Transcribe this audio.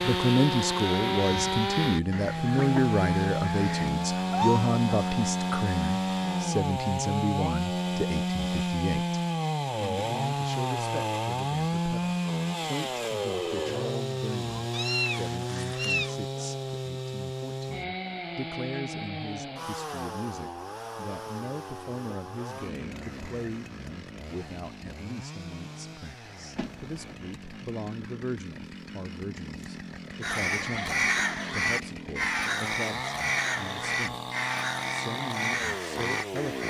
The Clementi School was continued in that familiar writer of etudes, Johann Baptist Kremer, 1771 to 1858. To show respect for the damper pedal, Point Dr. Charles Burney, 1726 to 1814, declares in his History of Music that no performer of his day could play without at least a month's practice. To this group belonged the virginal, or virginals, the clavicembalo, the harpsichord, the clavecin, and the string. So many, so eloquent